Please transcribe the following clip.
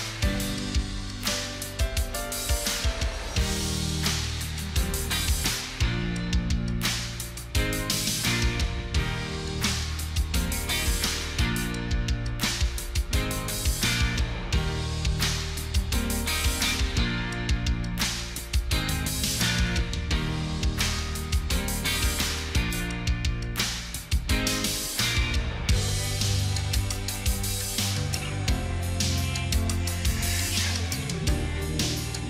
(no speech)